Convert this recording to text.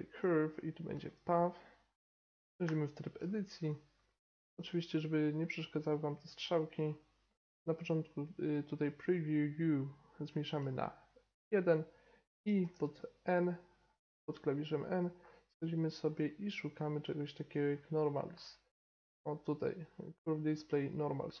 curve i tu będzie path. Wchodzimy w tryb edycji. Oczywiście, żeby nie przeszkadzały Wam te strzałki, na początku tutaj preview u zmniejszamy na 1 i pod klawiszem N schodzimy sobie i szukamy czegoś takiego jak normals. O tutaj, curve display normals.